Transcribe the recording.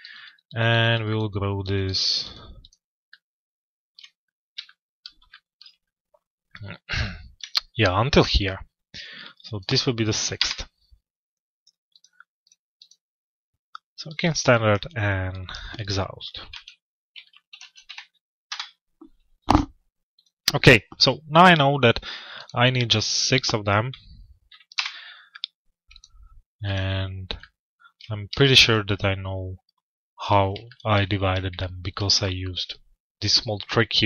and we'll grow this. Yeah, until here. So this will be the 6th. So again, standard and exhaust. Okay, so now I know that I need just 6 of them, and I'm pretty sure that I know how I divided them because I used this small trick here.